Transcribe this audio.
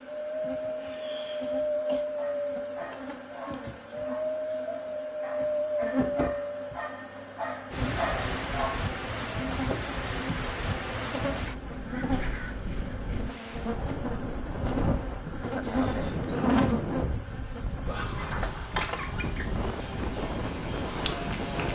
(no speech)